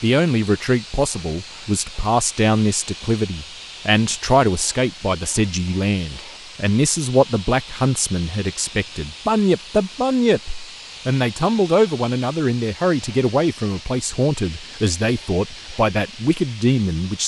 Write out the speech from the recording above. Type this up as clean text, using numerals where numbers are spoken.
The only retreat possible was to pass down this declivity, and try to escape by the sedgy land. And this is what the black huntsmen had expected. Bunyip, the bunyip! And they tumbled over one another in their hurry to get away from a place haunted, as they thought, by that wicked demon which